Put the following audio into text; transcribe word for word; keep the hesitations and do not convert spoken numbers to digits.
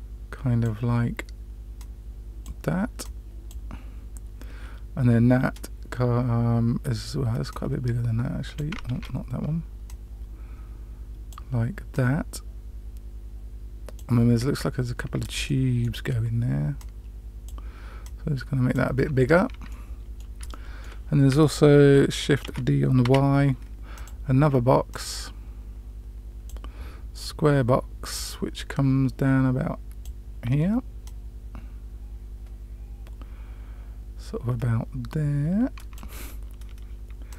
kind of like that, and then that um, is well, that's quite a bit bigger than that actually. Oh, not that one. Like that. And then there's looks like there's a couple of tubes going there. So I'm just going to make that a bit bigger. And there's also Shift D on the Y, another box, square box, which comes down about here, sort of about there.